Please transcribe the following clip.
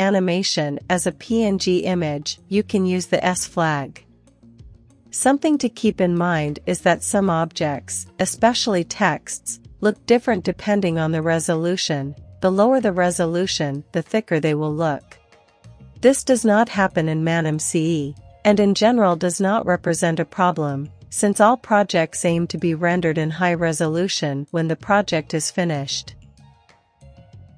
animation as a PNG image, you can use the S flag. Something to keep in mind is that some objects, especially texts, look different depending on the resolution. The lower the resolution, the thicker they will look. This does not happen in ManMCE, and in general does not represent a problem, since all projects aim to be rendered in high resolution when the project is finished.